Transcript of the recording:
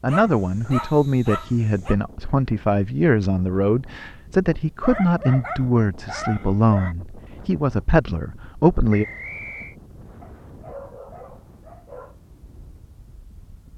Another one, who told me that he had been 25 years on the road, said that he could not endure to sleep alone. He was a peddler, openly